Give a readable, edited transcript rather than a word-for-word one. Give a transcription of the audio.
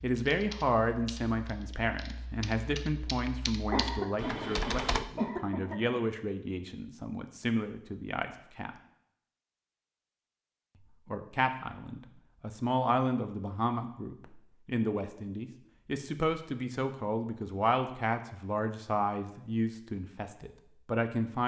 It is very hard and semi-transparent, and has different points from whence the light is reflected, a kind of yellowish radiation somewhat similar to the eyes of Cat. Or Cat Island, a small island of the Bahama group, in the West Indies, is supposed to be so called because wild cats of large size used to infest it, but I can find